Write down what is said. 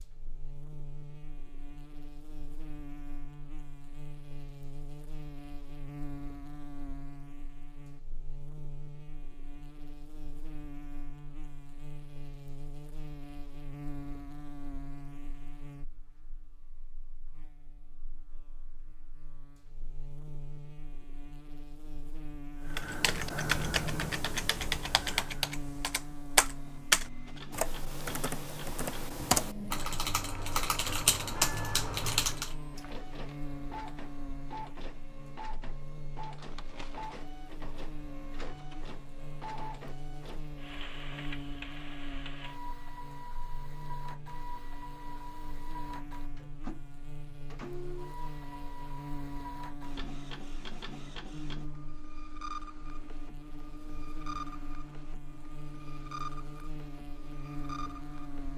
(no speech)